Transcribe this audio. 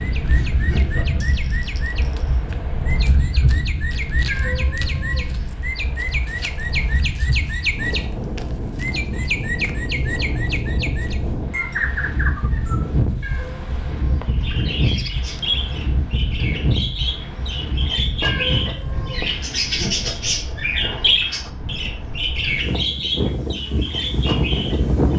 (no speech)